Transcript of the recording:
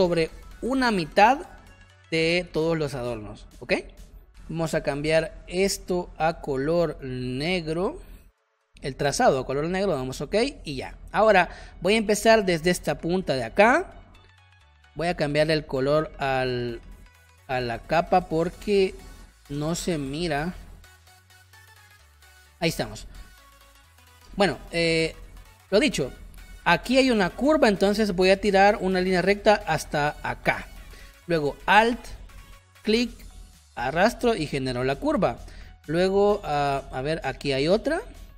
sobre una mitad de todos los adornos, ¿ok? Vamos a cambiar esto a color negro. El trazado a color negro, damos OK y ya. Ahora voy a empezar desde esta punta de acá. Voy a cambiarle el color a la capa porque no se mira. Ahí estamos. Bueno, lo dicho, aquí hay una curva, entonces voy a tirar una línea recta hasta acá. Luego Alt, clic, arrastro y genero la curva. Luego, a ver, aquí hay otra.